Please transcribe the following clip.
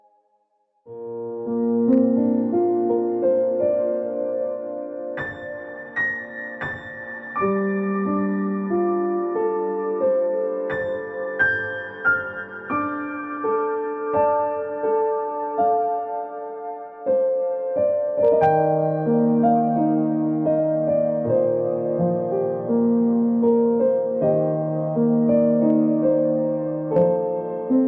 (no speech)